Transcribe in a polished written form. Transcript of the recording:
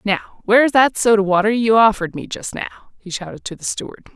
"Now, where's that soda water you offered me just now?" he shouted to the steward.